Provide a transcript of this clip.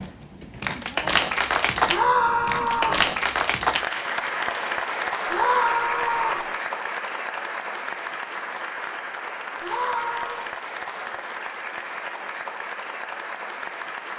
(no speech)